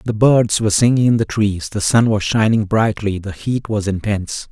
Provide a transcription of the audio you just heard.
The birds were singing in the trees, the sun was shining brightly, the heat was intense.